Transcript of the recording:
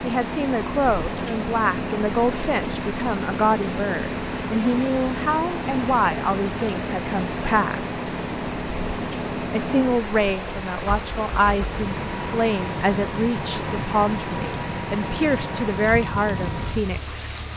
He had seen the crow turn black and the goldfinch become a gaudy bird, and he knew how and why all these things had come to pass. A single ray from that watchful eye seemed to flame as it reached the palm tree and pierced to the very heart of the phoenix,